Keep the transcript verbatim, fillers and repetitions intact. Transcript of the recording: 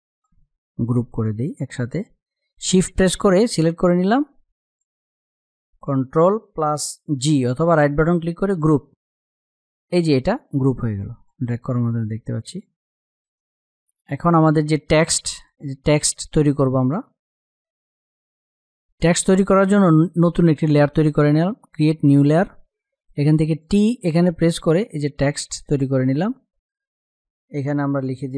group করে দেই একসাথে শিফট প্রেস করে সিলেক্ট করে নিলাম কন্ট্রোল প্লাস জি অথবা রাইট বাটন ক্লিক করে গ্রুপ এই যে এটা গ্রুপ হয়ে গেল ড্র্যাগ করার মাধ্যমে দেখতে পাচ্ছি এখন আমাদের যে টেক্সট টেক্সট তৈরি করব আমরা টেক্সট তৈরি করার জন্য নতুন একটি লেয়ার তৈরি করে নিলাম ক্রিয়েট নিউ লেয়ার এখান থেকে টি এখানে প্রেস করে এই যে টেক্সট তৈরি করে নিলাম এখানে আমরা লিখে